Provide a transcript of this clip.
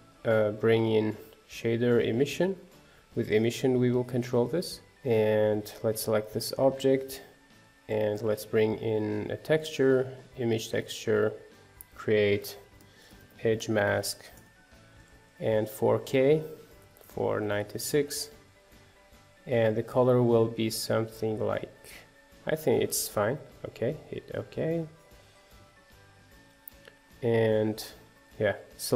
bring in shader emission. With emission we will control this, and let's select this object and let's bring in a texture, image texture, create edge mask, and 4K for 96, and the color will be something like, I think it's fine. Okay, hit OK, and yeah, so